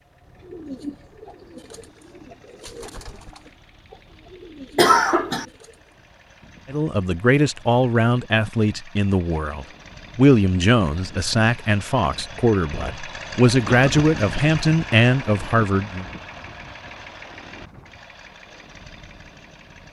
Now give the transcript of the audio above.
Title of the greatest all-round athlete in the world. William Jones, a Sac and Fox quarterback, was a graduate of Hampton and of Harvard.